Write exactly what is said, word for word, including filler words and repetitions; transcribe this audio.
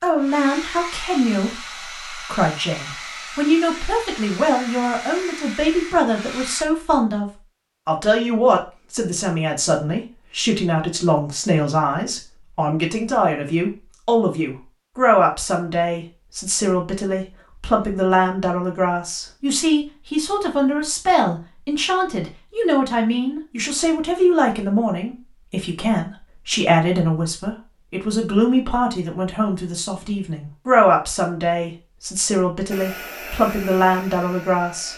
"Oh, ma'am, how can you?" cried Jane, "when you know perfectly well you're our own little baby brother that we're so fond of." "I'll tell you what," said the Psammead suddenly, shooting out its long snail's eyes. "I'm getting tired of you, all of you." "Grow up some day," said Cyril bitterly, plumping the lamb down on the grass. "You see, he's sort of under a spell, enchanted, you know what I mean." "You shall say whatever you like in the morning, if you can," she added in a whisper. It was a gloomy party that went home through the soft evening. "Grow up some day," said Cyril bitterly, plumping the lamb down on the grass.